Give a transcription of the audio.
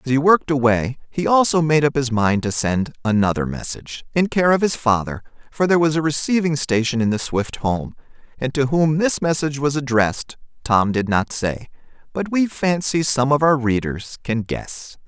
As he worked away, he also made up his mind to send another message, in care of his father, for there was a receiving station in the Swift home, and to whom this message was addressed, Tom did not say, but we fancy some of our readers can guess.